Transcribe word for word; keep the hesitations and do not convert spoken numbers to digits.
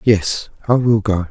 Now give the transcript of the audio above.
Yes, I will go.